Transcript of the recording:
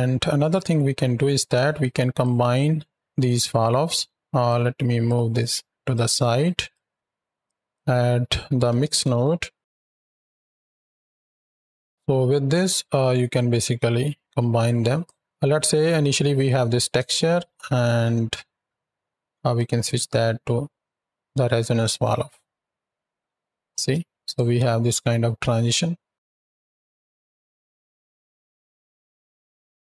And another thing we can do is that we can combine these fall-offs. Let me move this to the side. Add the mix node. So with this, you can basically combine them. Let's say initially we have this texture, and we can switch that to the resonance fall-off. See, so we have this kind of transition.